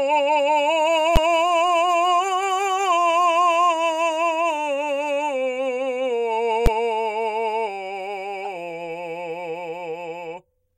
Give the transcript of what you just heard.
(no speech)